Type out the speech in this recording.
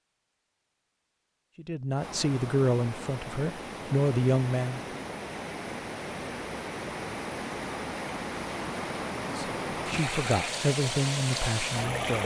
She did not see the girl in front of her, nor the young man. She forgot everything in the passion of joy.